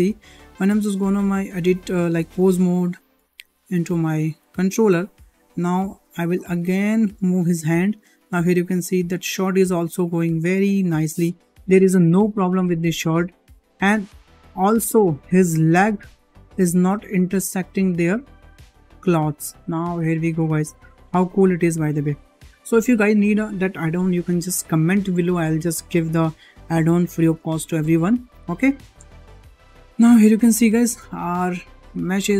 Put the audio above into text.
when I'm just going to my edit like pose mode into my controller, now I will again move his hand. Now here you can see that shot is also going very nicely. There is no problem with this shot, and also his leg is not intersecting their cloths. Now here we go guys, how cool it is by the way. So if you guys need that add-on, you can just comment below. I'll just give the add-on free of cost to everyone. Okay, now here you can see guys, our mesh is